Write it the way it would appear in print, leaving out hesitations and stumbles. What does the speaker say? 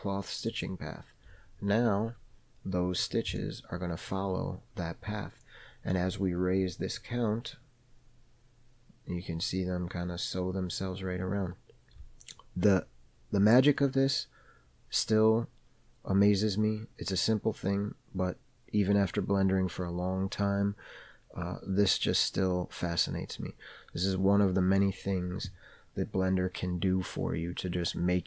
cloth stitching path. Now those stitches are going to follow that path, and as we raise this count, you can see them kind of sew themselves right around. The magic of this still amazes me. It's a simple thing, but even after blendering for a long time, this just still fascinates me. This is one of the many things that Blender can do for you to just make